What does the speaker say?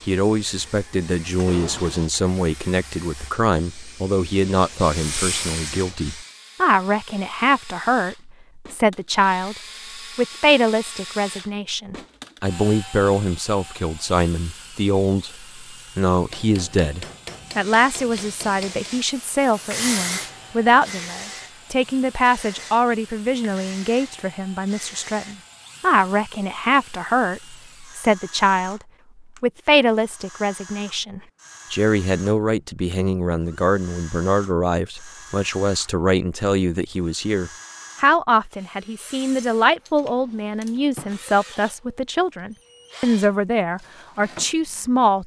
He had always suspected that Julius was in some way connected with the crime, although he had not thought him personally guilty. "I reckon it have to hurt," said the child, with fatalistic resignation. "I believe Beryl himself killed Simon. No, he is dead." At last it was decided that he should sail for England without delay, taking the passage already provisionally engaged for him by Mr. Stretton. "I reckon it have to hurt," said the child, with fatalistic resignation. Jerry had no right to be hanging around the garden when Bernard arrived, much less to write and tell you that he was here. How often had he seen the delightful old man amuse himself thus with the children? "Things over there are too small